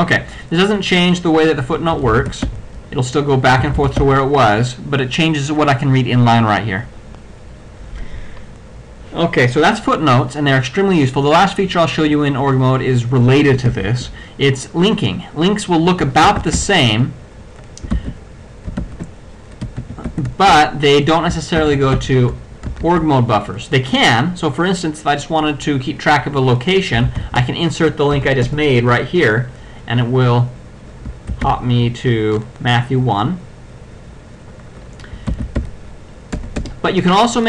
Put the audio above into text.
Okay, this doesn't change the way that the footnote works. It'll still go back and forth to where it was, but it changes what I can read in line right here. Okay, so that's footnotes, and they're extremely useful. The last feature I'll show you in org mode is related to this. It's linking. Links will look about the same, but they don't necessarily go to org mode buffers. They can. So for instance, if I just wanted to keep track of a location, I can insert the link I just made right here, and it will hop me to Matthew 1. But you can also